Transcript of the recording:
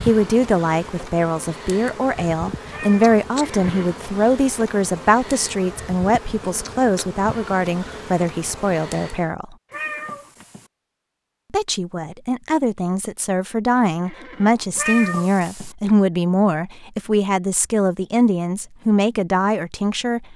He would do the like with barrels of beer or ale, and very often he would throw these liquors about the streets and wet people's clothes without regarding whether he spoiled their apparel. Witchy wood and other things that serve for dyeing, much esteemed in Europe, and would be more if we had the skill of the Indians, who make a dye or tincture